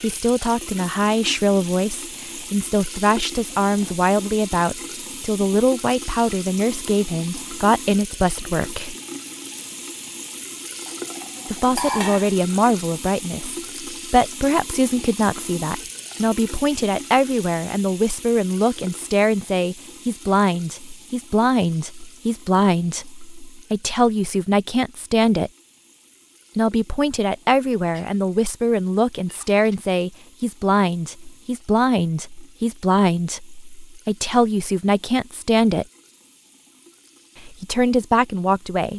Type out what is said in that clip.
He still talked in a high, shrill voice, and still thrashed his arms wildly about, till the little white powder the nurse gave him got in its blessed work. The faucet was already a marvel of brightness, but perhaps Susan could not see that, and I'll be pointed at everywhere, and they'll whisper and look and stare and say, "He's blind, he's blind, he's blind." I tell you, Susan, I can't stand it. And I'll be pointed at everywhere, and they'll whisper and look and stare and say, "He's blind, he's blind, he's blind." I tell you, Susan, I can't stand it. He turned his back and walked away,